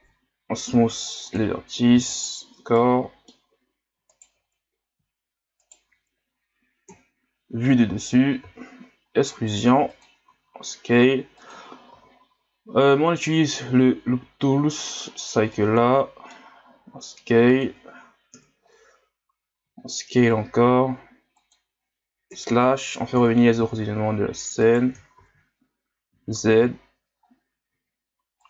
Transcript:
Osmos Libertis, d'accord. Vue du dessus, extrusion, scale. On utilise le Loop Tools, cycle là, scale encore, slash, on fait revenir les autres éléments de la scène, Z,